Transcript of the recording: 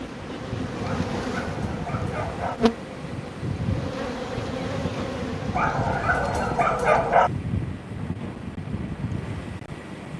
(no speech)